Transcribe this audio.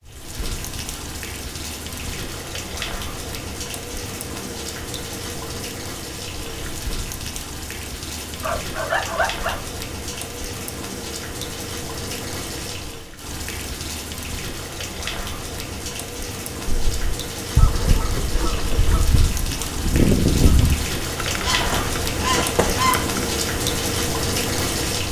(no speech)